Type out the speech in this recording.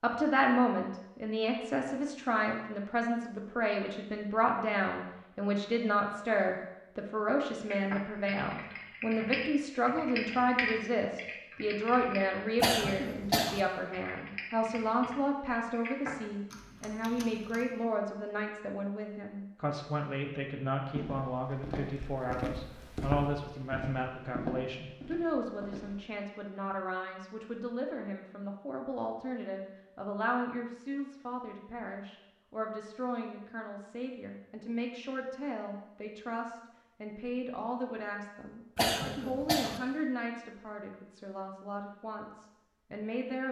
Up to that moment, in the excess of his triumph in the presence of the prey which had been brought down and which did not stir, the ferocious man had prevailed. When the victim struggled and tried to resist, the adroit man reappeared and took the upper hand. How Sir Launcelot passed over the sea, and how he made great lords of the knights that went with him. Consequently, they could not keep on longer than 54 hours. And all this was a mathematical calculation. Who knows whether some chance would not arise which would deliver him from the horrible alternative of allowing Ursule's father to perish, or of destroying the colonel's savior. And to make short tale, they trussed and paid all that would ask them. Wholly 100 knights departed with Sir Launcelot at once, and made their